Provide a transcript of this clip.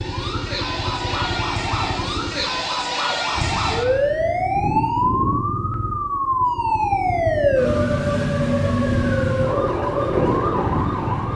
(no speech)